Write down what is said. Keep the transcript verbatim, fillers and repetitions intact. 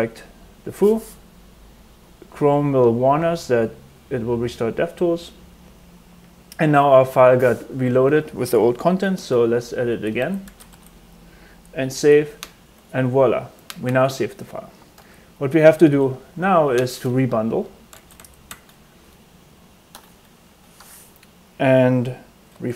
select the foo. Chrome will warn us that it will restore DevTools. And now our file got reloaded with the old content, so let's edit again and save, and voila, we now saved the file. What we have to do now is to rebundle and